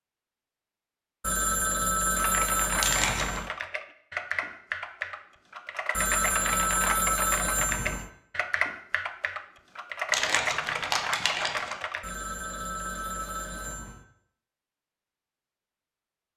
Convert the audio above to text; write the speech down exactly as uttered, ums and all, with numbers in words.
(no speech)